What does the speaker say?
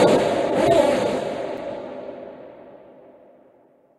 (no speech)